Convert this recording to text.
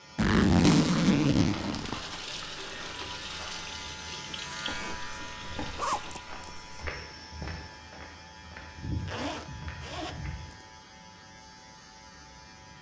(no speech)